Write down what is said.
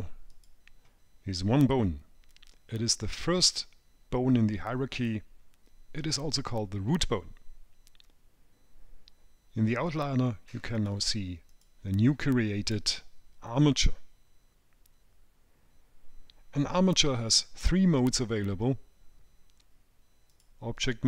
is one bone. It is the first bone in the hierarchy. It is also called the root bone. In the outliner you can now see a new created armature. An armature has three modes available: object